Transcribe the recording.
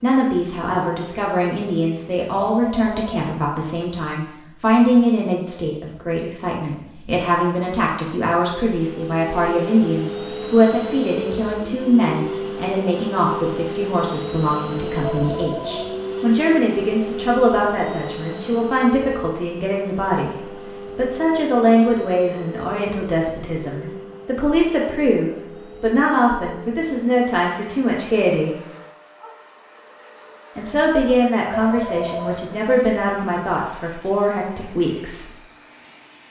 None of these, however, discovering Indians, they all returned to camp about the same time, finding it in a state of great excitement, it having been attacked a few hours previously by a party of Indians who had succeeded in killing 2 men and in making off with 60 horses belonging to Company H. When Germany begins to trouble about that judgment, she will find difficulty in getting the body. But such are the languid ways of an Oriental despotism. The police approve, but not often, for this is no time for too much gaiety. And so began that conversation which had never been out of my thoughts for 4 hectic weeks.